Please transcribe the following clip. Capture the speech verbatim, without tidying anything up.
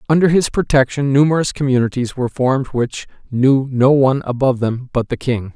Under his protection, numerous communities were formed which knew no one above them but the king.